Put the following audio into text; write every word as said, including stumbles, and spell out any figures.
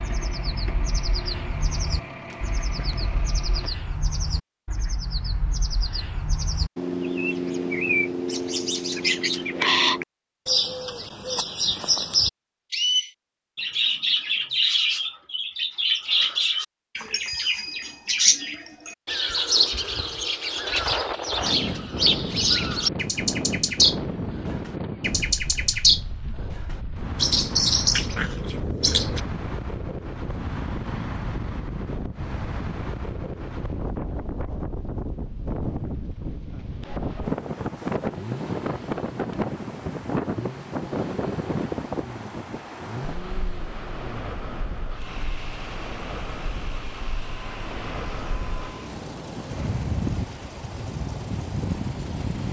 (no speech)